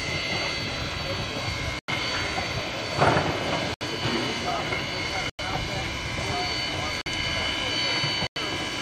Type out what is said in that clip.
(no speech)